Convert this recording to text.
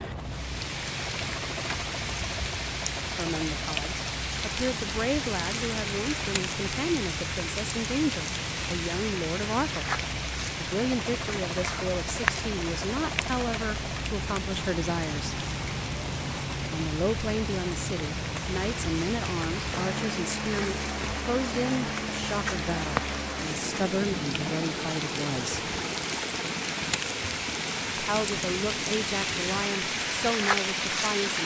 From among the pods appeared the brave lad who had once been his companion of the princess in danger, the young Lord of Arkell. The brilliant victory of this girl of 16 was not, however, to accomplish her desires. On the low plain beyond the city, knights and men-at-arms, archers and spearmen, closed in the shock of battle, and a stubborn and bloody fight it was. Held with a look Ajax the lion, so now with defiance and